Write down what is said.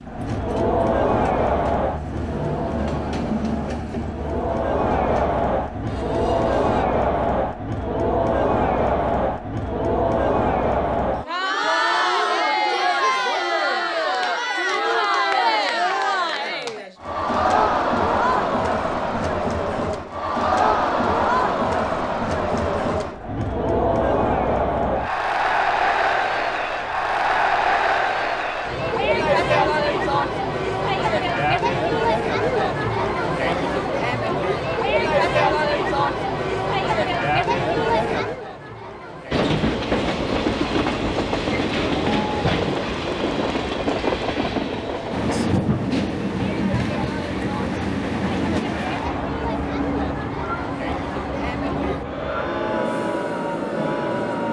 (no speech)